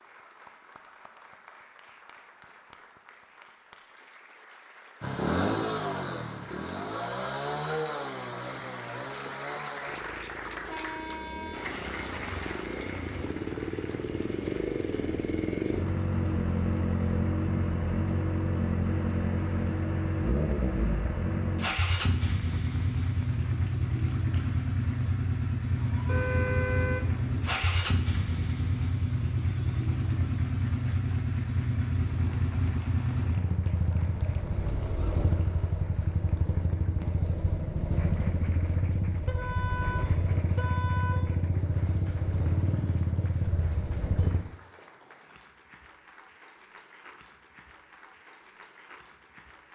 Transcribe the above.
(no speech)